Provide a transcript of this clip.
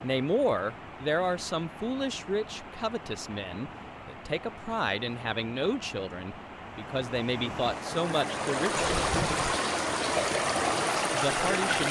Nay more, there are some foolish, rich, covetous men that take a pride in having no children because they may be thought so much the richer. The party should